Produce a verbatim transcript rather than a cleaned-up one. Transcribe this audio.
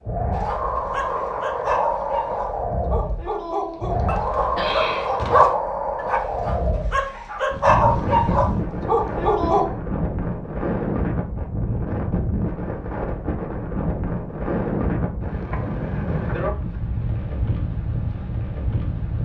(no speech)